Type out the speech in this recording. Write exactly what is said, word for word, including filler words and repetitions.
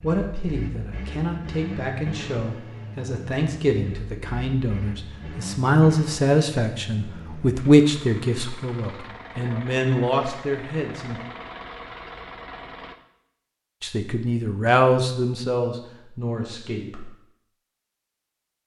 What a pity that I cannot take back and show as a thanksgiving to the kind donors the smiles of satisfaction with which their gifts were welcomed. And men lost their heads in which they could neither rouse themselves nor escape.